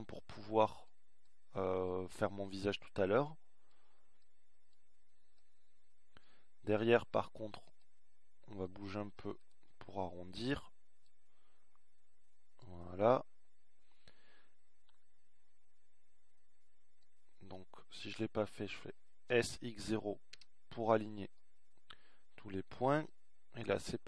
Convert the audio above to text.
pour pouvoir faire mon visage tout à l'heure. Derrière par contre on va bouger un peu pour arrondir. Voilà. Donc si je l'ai pas fait, je fais SX0 pour aligner tous les points. Et là c'est